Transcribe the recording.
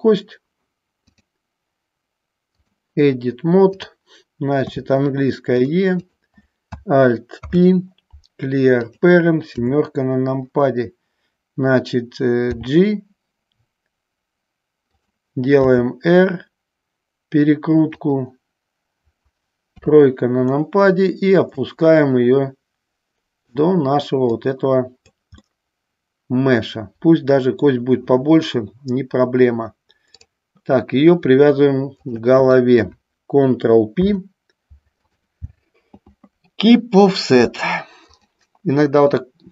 кость. Edit Mode. Значит, английская E. Alt-P. Clear Parent. 7 на нампаде. Значит, G. Делаем R. Перекрутку. 3 на нампаде. И опускаем ее до нашего вот этого меша. Пусть даже кость будет побольше, не проблема. Так, ее привязываем к голове. Ctrl-P. Keep Offset. Иногда вот так